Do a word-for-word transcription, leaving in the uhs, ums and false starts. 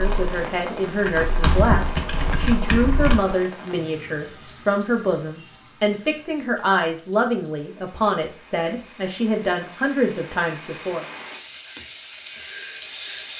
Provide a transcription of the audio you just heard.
with her head in her nurse's lap, she drew her mother's miniature from her bosom, and fixing her eyes lovingly upon it, said, as she had done hundreds of times before,